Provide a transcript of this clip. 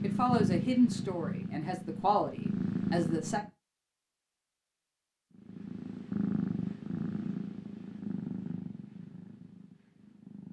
It follows a hidden story and has the quality as the second.